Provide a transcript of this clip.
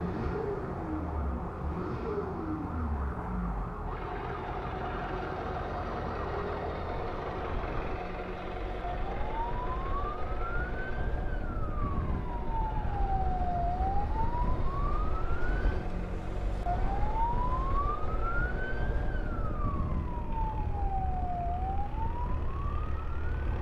(no speech)